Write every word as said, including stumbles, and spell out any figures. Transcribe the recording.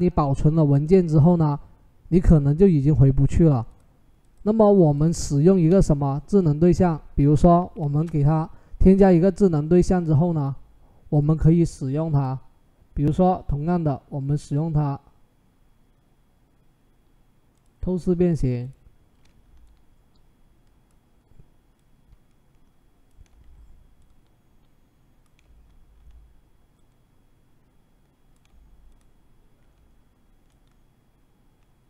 你保存了文件之后呢，你可能就已经回不去了。那么我们使用一个什么智能对象，比如说我们给它添加一个智能对象之后呢，我们可以使用它。比如说同样的，我们使用它透视变形，